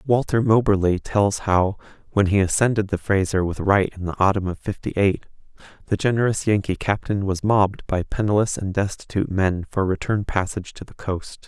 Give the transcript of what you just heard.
Walter Moberly tells how, when he ascended the Fraser with Wright in the autumn of '58, the generous Yankee captain was mobbed by penniless and destitute men for return passage to the coast.